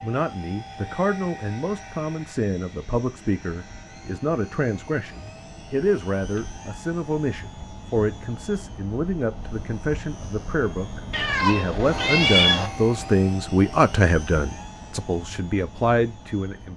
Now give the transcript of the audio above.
Monotony, the cardinal and most common sin of the public speaker, is not a transgression. It is rather a sin of omission, for it consists in living up to the confession of the prayer book, "We have left undone those things we ought to have done." Principles should be applied to an